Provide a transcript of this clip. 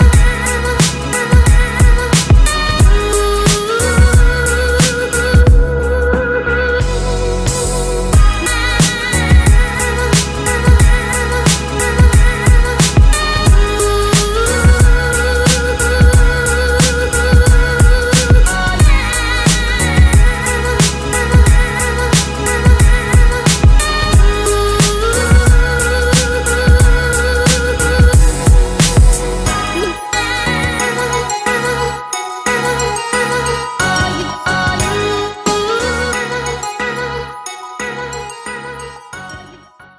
(no speech)